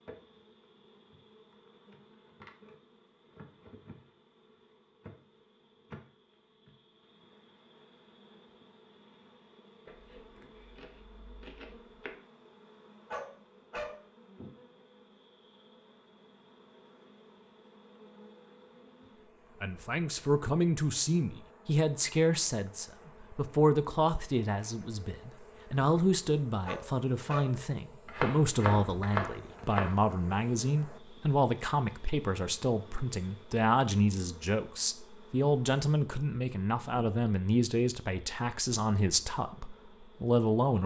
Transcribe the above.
And thanks for coming to see me. He had scarce said so, before the cloth did as it was bid, and all who stood by it thought it a fine thing, but most of all the landlady. Buy a modern magazine, and while the comic papers are still printing Diogenes' jokes, the old gentleman couldn't make enough out of them in these days to pay taxes on his tub, let alone